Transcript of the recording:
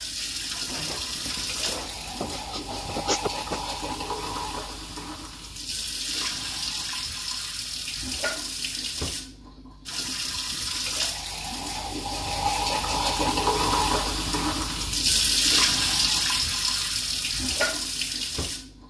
(no speech)